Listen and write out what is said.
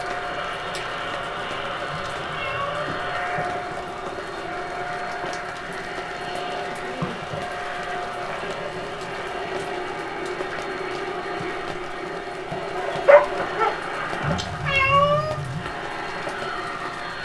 (no speech)